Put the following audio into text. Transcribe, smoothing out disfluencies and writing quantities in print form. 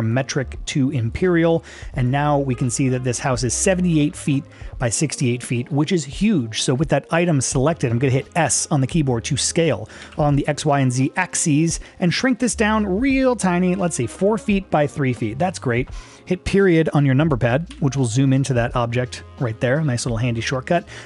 metric to imperial, and now we can see that this house is 78 feet by 68 feet, which is huge. So with that item selected, I'm going to hit S on the keyboard to scale on the X, Y, and Z axes and shrink this down real tiny. Let's see, 4 feet by 3 feet. That's great. Hit period on your number pad, which will zoom into that object right there. Nice little handy shortcut.